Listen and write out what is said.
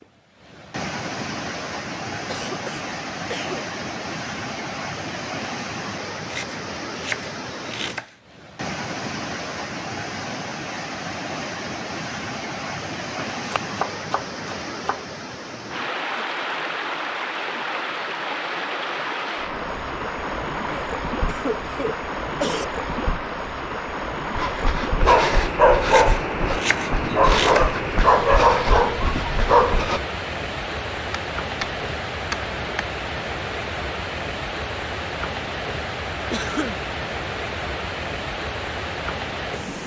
(no speech)